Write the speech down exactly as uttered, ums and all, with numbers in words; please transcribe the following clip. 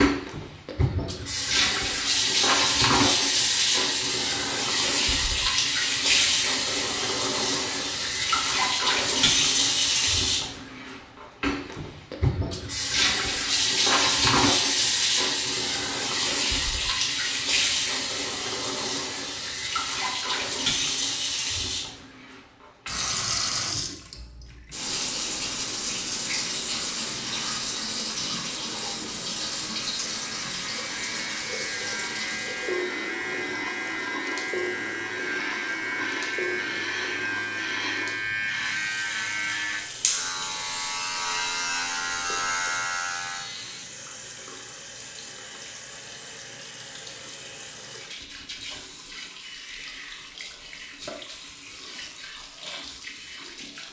(no speech)